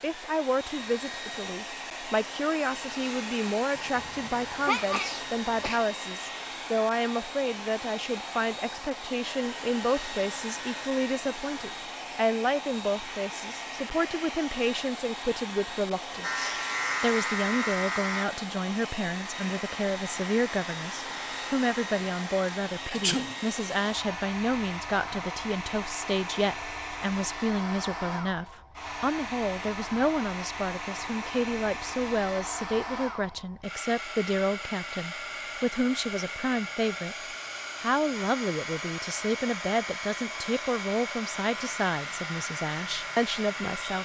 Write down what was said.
If I were to visit Italy, my curiosity would be more attracted by convents than by palaces, though I am afraid that I should find expectation in both places equally disappointing, and life in both places supported with impatience and quitted with reluctance. There was the young girl going out to join her parents under the care of a severe governess, whom everybody on board rather pitied. Mrs. Ashe had by no means got to the tea and toast stage yet, and was feeling miserable enough. On the whole, there was no one on the Spartacus whom Katy liked so well as sedate little Gretchen, except the dear old captain, with whom she was a prime favourite. "How lovely it will be to sleep in a bed that doesn't tip or roll from side to side," said Mrs. Ashe. Mention of myself